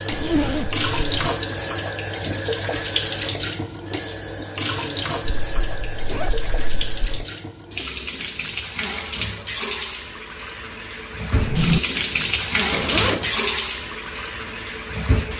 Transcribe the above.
(no speech)